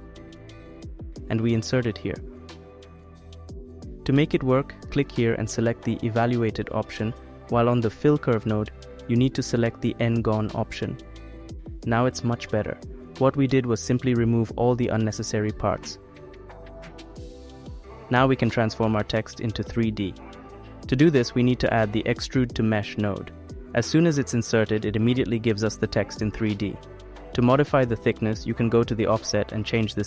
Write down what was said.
and we insert it here. To make it work, click here and select the Evaluated option, while on the Fill Curve node, you need to select the N-Gone option. Now it's much better. What we did was simply remove all the unnecessary parts. Now we can transform our text into 3D. To do this, we need to add the Extrude to Mesh node. As soon as it's inserted, it immediately gives us the text in 3D. To modify the thickness, you can go to the offset and change this